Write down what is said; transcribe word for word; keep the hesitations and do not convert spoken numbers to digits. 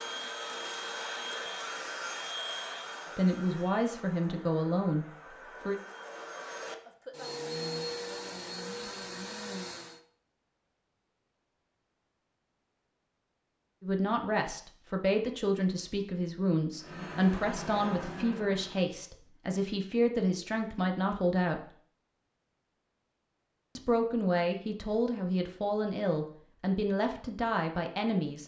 Then it was wise for him to go alone, for I've put that. He would not rest, forbade the children to speak of his wounds, and pressed on with feverish haste, as if he feared that his strength might not hold out. In his broken way he told how he had fallen ill, and been left to die by enemies